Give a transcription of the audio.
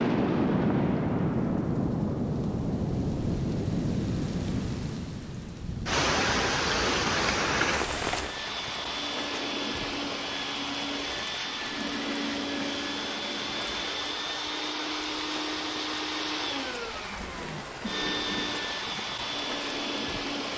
(no speech)